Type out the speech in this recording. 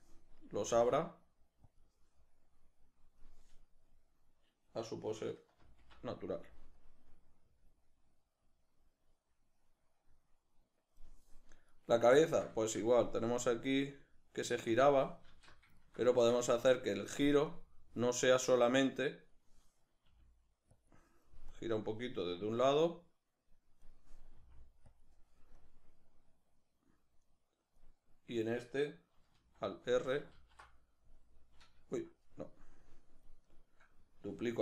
los abra a su pose natural. La cabeza, pues igual, tenemos aquí que se giraba, pero podemos hacer que el giro no sea solamente, gira un poquito desde un lado, y en este, al R, duplico